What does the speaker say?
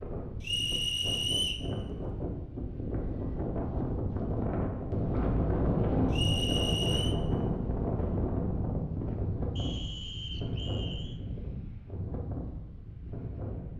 (no speech)